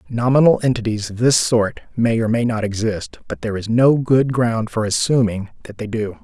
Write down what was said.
Nominal entities of this sort may or may not exist, but there is no good ground for assuming that they do.